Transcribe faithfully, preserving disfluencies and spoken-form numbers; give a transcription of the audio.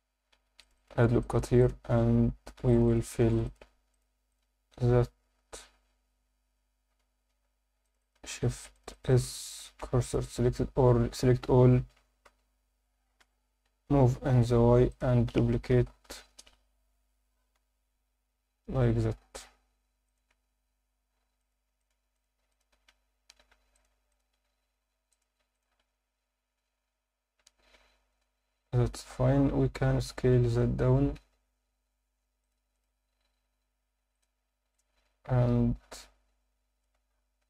add loop cut here, and we will fill that shift S cursor selected, or select all, move in the Y and duplicate like that. That's fine. We can scale that down and